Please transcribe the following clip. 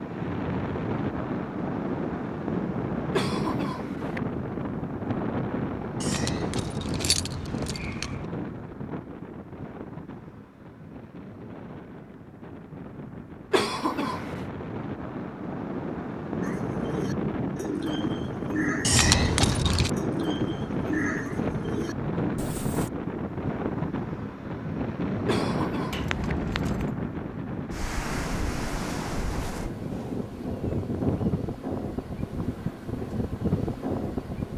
(no speech)